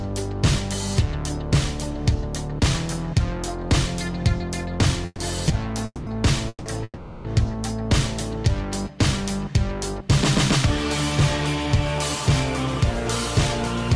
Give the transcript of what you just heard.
(no speech)